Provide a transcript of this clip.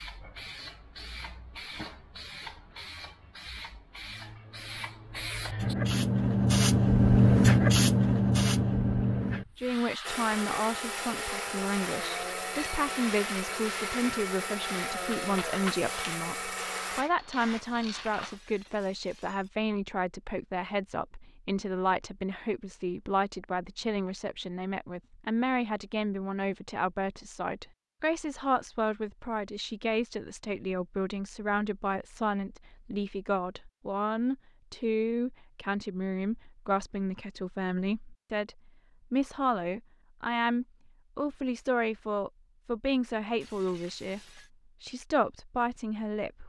during which time the art of trunk packing languished. This packing business calls for plenty of refreshment to keep one's energy up to the mark. By that time, the tiny sprouts of good fellowship that have vainly tried to poke their heads up into the light had been hopelessly blighted by the chilling reception they met with, and Mary had again been won over to Alberta's side. Grace's heart swelled with pride as she gazed at the stately old building surrounded by its silent, leafy guard. 1, 2, counted Miriam, grasping the kettle firmly. Said, "Miss Harlowe, I am awfully sorry for being so hateful all this year." She stopped, biting her lip,